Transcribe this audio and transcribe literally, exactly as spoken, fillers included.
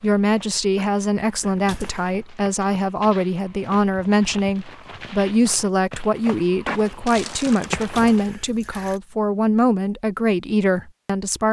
Your Majesty has an excellent appetite, as I have already had the honor of mentioning, but you select what you eat with quite too much refinement to be called for one moment a great eater, and a spark